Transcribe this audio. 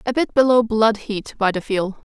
a bit below blood heat by the fuel.